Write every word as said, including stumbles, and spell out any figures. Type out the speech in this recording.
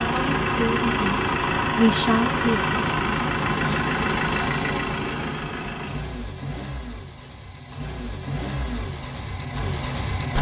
All is clear in us. We shall hear.